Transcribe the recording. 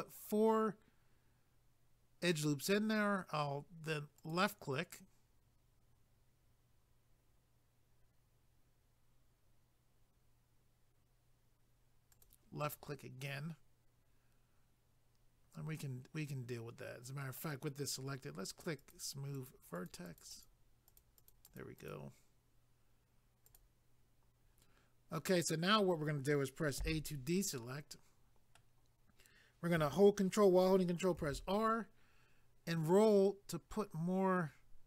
4 edge loops in there. I'll then left click. Left click again. And we can deal with that. As a matter of fact, with this selected, let's click smooth vertex. There we go. Okay, so now what we're going to do is press A to deselect. We're going to hold control while holding control, press R, and roll to put more